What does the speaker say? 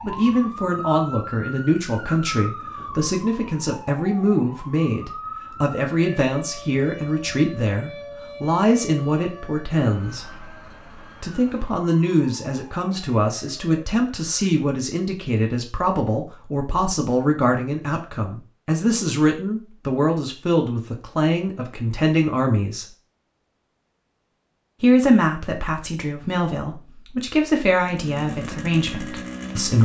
But even for an onlooker in a neutral country, the significance of every move made, of every advance here and retreat there, lies in what it portends. To think upon the news as it comes to us is to attempt to see what is indicated as probable or possible regarding an outcome. As this is written, the world is filled with the clang of contending armies. Here is a map that Patsy drew of Millville, which gives a fair idea of its arrangement. In